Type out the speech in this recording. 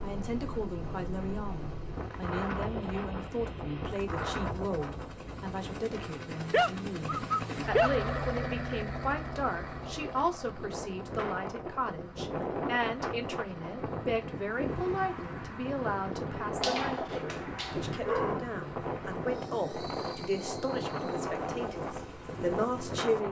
I intend to call them Chrysleriana. I named them, you and the thought queen played the chief role, and I shall dedicate them to you. At length, when it became quite dark, she also perceived the lighted cottage, and entering it, begged very politely to be allowed to pass the night there, which kept her down, and went off, to the astonishment of the spectators, the last cheering